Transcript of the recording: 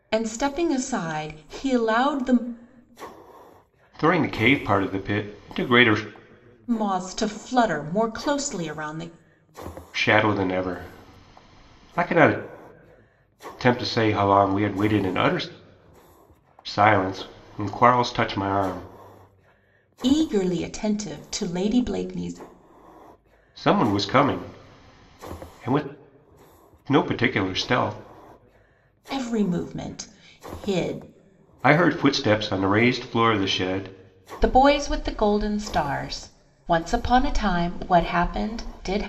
and stepping aside, he allowed the throwing the cave part of the pit into greater moths to flutter more closely around the shadow than ever. I cannot attempt to say how long we had waited in utter silence when Quarles touched my arm, eagerly attentive to Lady Blakeney's. Someone was coming, and with no particular stealth. Every movement hid. I heard footsteps on the raised floor of the shed. The boys with the golden stars. Once upon a time, what happened did